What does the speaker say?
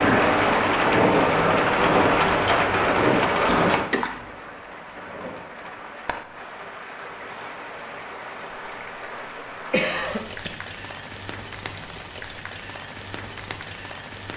(no speech)